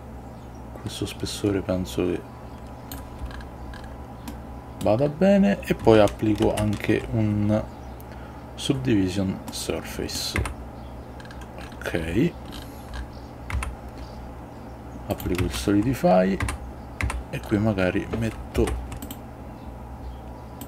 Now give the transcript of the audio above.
questo spessore penso che vada bene, e poi applico anche un subdivision surface. Ok, applico il solidify e qui magari metto